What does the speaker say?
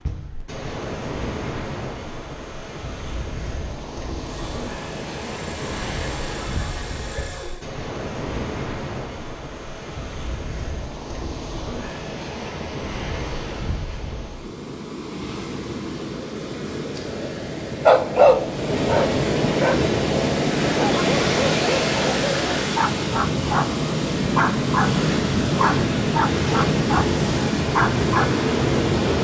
(no speech)